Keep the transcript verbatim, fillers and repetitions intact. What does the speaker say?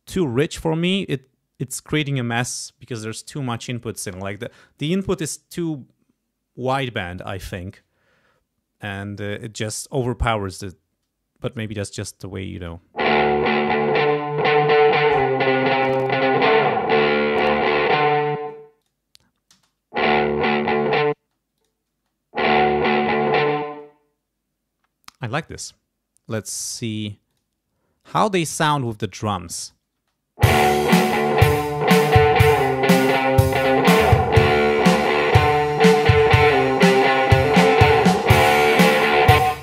too rich for me. It it's creating a mess because there's too much inputs in. Like the the input is too wideband, I think, and uh, it just overpowers the. But maybe that's just the way, you know. I like this. Let's see how they sound with the drums.